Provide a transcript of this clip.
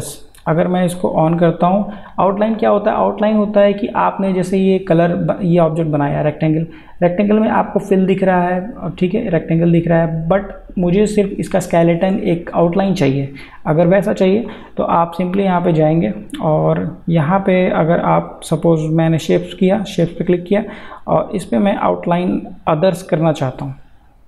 अगर मैं इसको ऑन करता हूँ, आउटलाइन क्या होता है? आउटलाइन होता है कि आपने जैसे ये कलर, ये ऑब्जेक्ट बनाया रेक्टेंगल में आपको फिल दिख रहा है, ठीक है, रेक्टेंगल दिख रहा है, बट मुझे सिर्फ इसका स्केलेटन एक आउटलाइन चाहिए। अगर वैसा चाहिए तो आप सिंपली यहाँ पे जाएंगे और यहाँ पे अगर आप सपोज़ मैंने शेप्स पे क्लिक किया और इस पर मैं आउटलाइन अदर्स करना चाहता हूँ,